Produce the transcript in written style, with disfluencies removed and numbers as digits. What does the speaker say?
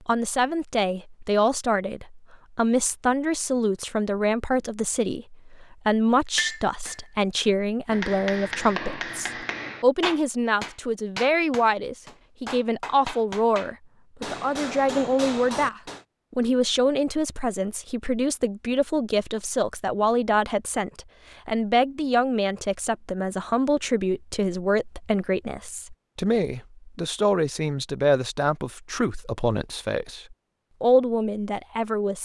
On the 7th day, they all started, amidst thunderous salutes from the ramparts of the city, and much dust and cheering and blaring of trumpets. Opening his mouth to its very widest, he gave an awful roar, but the other dragon only roared back. When he was shown into his presence, he produced the beautiful gift of silks that Wali Dad had sent, and begged the young man to accept them as a humble tribute to his worth and greatness. To me, the story seems to bear the stamp of truth upon its face. Old woman that ever was